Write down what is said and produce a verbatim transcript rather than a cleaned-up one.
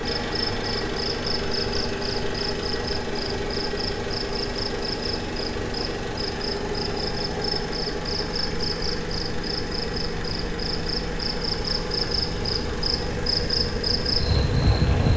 (no speech)